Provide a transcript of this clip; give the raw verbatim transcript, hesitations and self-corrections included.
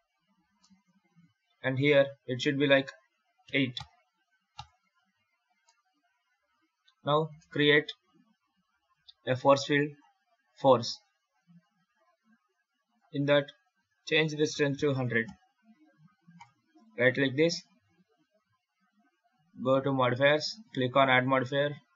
and here it should be like eight. Now create a force field force. In that, change the strength to one hundred. Right click this, go to modifiers, click on add modifier,